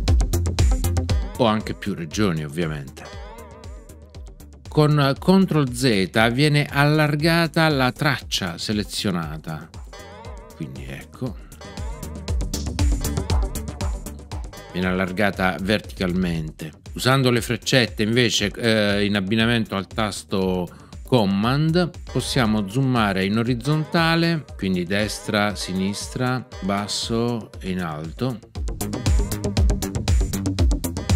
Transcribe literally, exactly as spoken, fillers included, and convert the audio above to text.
o anche più regioni ovviamente. Con control Z viene allargata la traccia selezionata, quindi ecco, viene allargata verticalmente. Usando le freccette invece eh, in abbinamento al tasto Command possiamo zoomare in orizzontale, quindi destra, sinistra, basso e in alto.